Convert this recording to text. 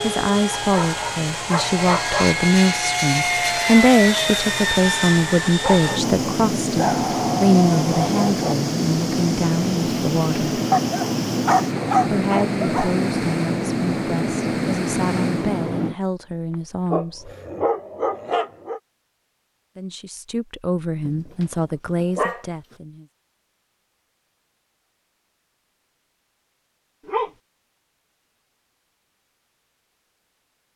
His eyes followed her as she walked toward the maelstrom, and there she took her place on the wooden bridge that crossed it, leaning over the handrail and looking down into the water. Her head reposed on her husband's breast as he sat on the bed and held her in his arms. Then she stooped over him and saw the glaze of death in his